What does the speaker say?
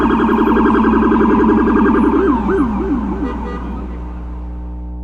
(no speech)